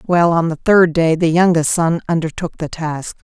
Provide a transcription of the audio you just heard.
Well, on the third day, the youngest son undertook the task.